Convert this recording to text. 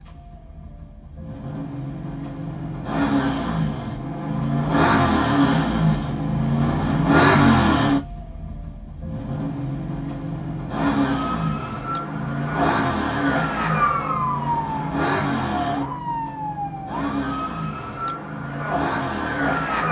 (no speech)